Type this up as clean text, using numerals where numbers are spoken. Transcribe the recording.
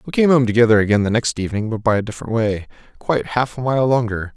We came home together again the next evening, but by a different way, quite half a mile longer.